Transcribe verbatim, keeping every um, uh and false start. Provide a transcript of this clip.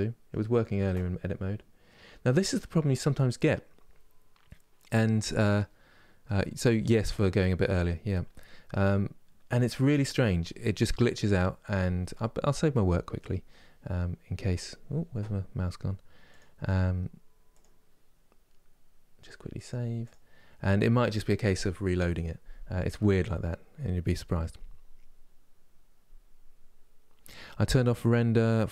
It was working earlier in edit mode. Now this is the problem you sometimes get. And uh, uh, so yes, for going a bit earlier, yeah. Um, and it's really strange. It just glitches out, and I'll, I'll save my work quickly um, in case. Oh, where's my mouse gone? Um, just quickly save, and it might just be a case of reloading it. Uh, it's weird like that, and you'd be surprised. I turned off render